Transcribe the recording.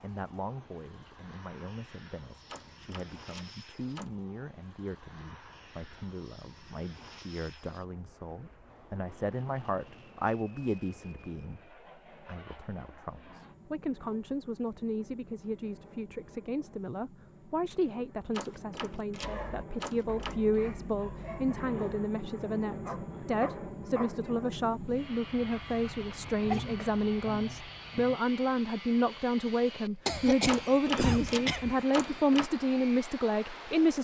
In that long voyage, and in my illness at Venice, she had become too near and dear to me, my tender love, my dear darling soul, and I said in my heart, I will be a decent being. I will turn out trunks. Wickham's conscience was not uneasy because he had used a few tricks against the miller. Why should he hate that unsuccessful plaintiff, that pitiable, furious bull, entangled in the meshes of a net? Dead? Said Mr. Tulliver sharply, looking in her face with a strange, examining glance. Mill and land had been knocked down to Wakeham, who had been over the premises and had laid before Mr. Dean and Mr. Glegg, in Mrs.